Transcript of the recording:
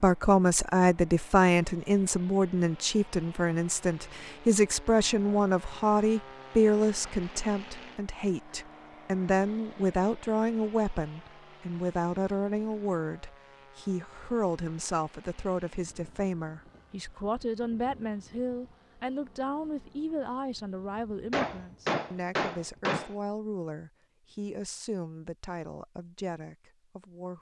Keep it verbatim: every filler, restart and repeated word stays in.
Barcomas eyed the defiant and insubordinate chieftain for an instant, his expression one of haughty, fearless contempt and hate, and then, without drawing a weapon, and without uttering a word, he hurled himself at the throat of his defamer. He squatted on Batman's Hill and looked down with evil eyes on the rival immigrants. In the neck of his erstwhile ruler, he assumed the title of Jeddak of War.